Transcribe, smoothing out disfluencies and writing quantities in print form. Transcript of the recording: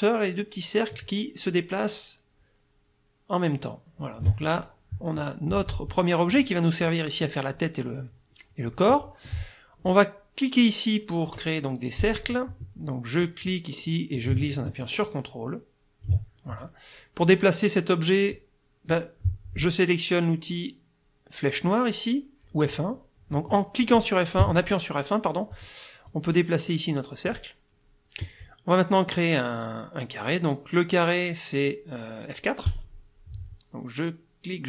les deux petits cercles qui se déplacent en même temps. Voilà, donc là, on a notre premier objet qui va nous servir ici à faire la tête et le corps. On va cliquer ici pour créer donc des cercles. Donc je clique ici et je glisse en appuyant sur CTRL. Voilà. Pour déplacer cet objet, je sélectionne l'outil flèche noire ici, ou F1. Donc en cliquant sur F1, en appuyant sur F1, pardon, on peut déplacer ici notre cercle. On va maintenant créer un carré. Donc le carré c'est F4. Donc je clique,